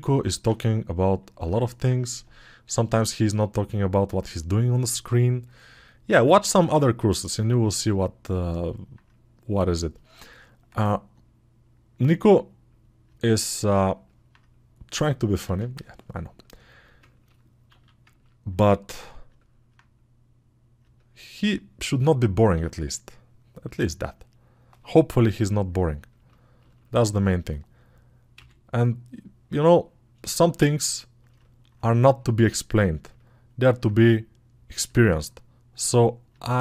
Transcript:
Goku is talking about a lot of things. Sometimes he's not talking about what he's doing on the screen. Yeah, watch some other courses and you will see what is it. Nico is trying to be funny. Yeah, I know. But he should not be boring, at least. At least that. Hopefully he's not boring. That's the main thing. And, you know, some things are not to be explained. They are to be experienced. So